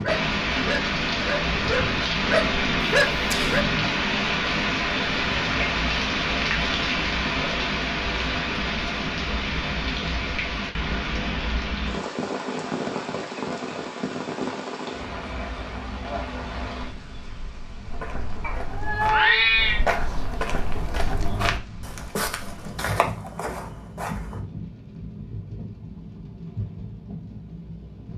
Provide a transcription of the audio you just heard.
(no speech)